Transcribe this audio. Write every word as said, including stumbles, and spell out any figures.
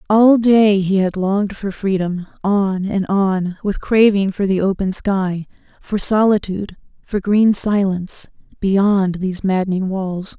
All day he had longed for freedom, on and on, with craving for the open sky, for solitude, for green silence, beyond these maddening walls.